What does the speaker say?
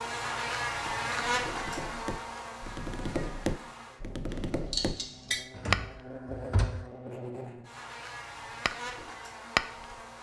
(no speech)